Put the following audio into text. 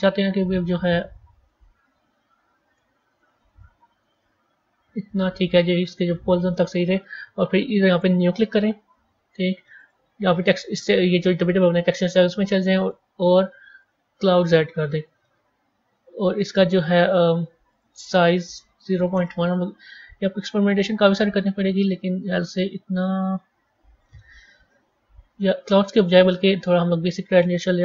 चाहते हैं कि वेव जो है इतना ठीक है, जो इसके जो पोजीशन तक सही रहे। और फिर यहाँ पे न्यू क्लिक करें, ठीक। यहाँ पे टेक्स्ट इससे ये जो डब्ल्यू अपने टेक्सचर है उसमें चल जाए और क्लाउड्स ऐड कर दें। और इसका जो है साइज 0.1, ये आपको एक्सपेरिमेंटेशन काफ़ी सारी करनी पड़ेगी, लेकिन यार से इतना या क्लाउड्स के बजाय बल्कि थोड़ा हम लोग बेसिक क्राइटेरिया